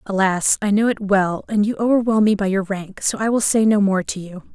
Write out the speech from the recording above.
Alas, I know it well, and you overwhelm me by your rank, so I will say no more to you.